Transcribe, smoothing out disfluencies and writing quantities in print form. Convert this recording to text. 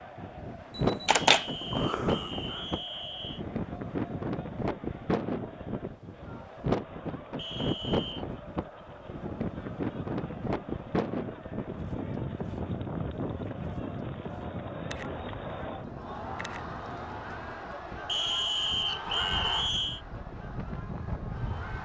(no speech)